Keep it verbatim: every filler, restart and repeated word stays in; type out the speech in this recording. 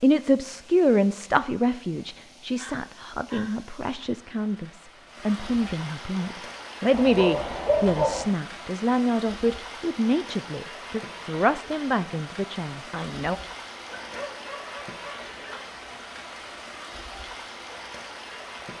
In its obscure and stuffy refuge, she sat hugging her precious canvas and pondering her plight. "Let me be," the other snapped as Lanyard offered good-naturedly to thrust him back into the chair. "I know."